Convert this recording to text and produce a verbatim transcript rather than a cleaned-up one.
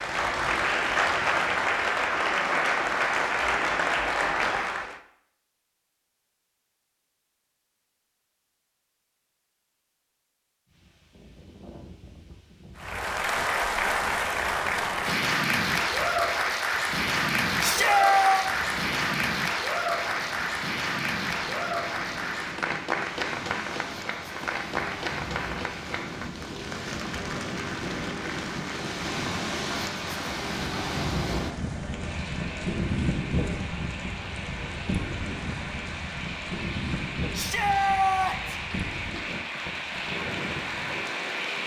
Shit!